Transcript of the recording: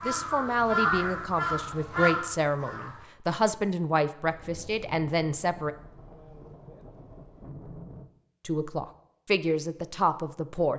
This formality being accomplished with great ceremony, the husband and wife breakfasted and then separated. 2 o'clock. Figures at the top of the porch.